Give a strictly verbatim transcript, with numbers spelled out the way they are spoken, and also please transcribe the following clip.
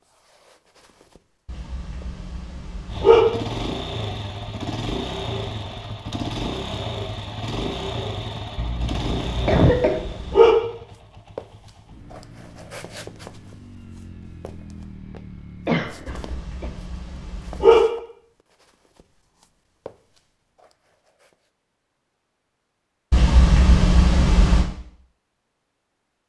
(no speech)